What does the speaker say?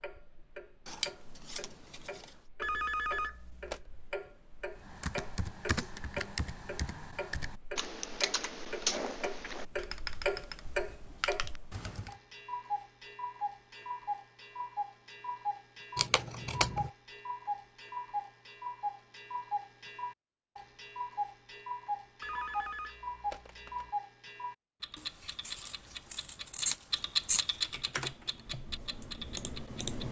(no speech)